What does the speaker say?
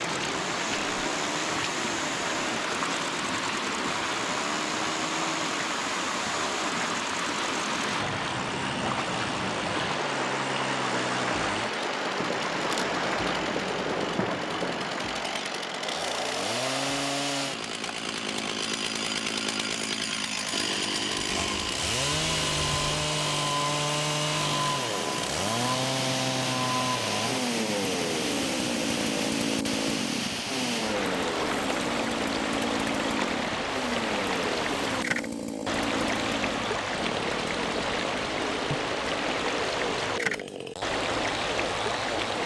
(no speech)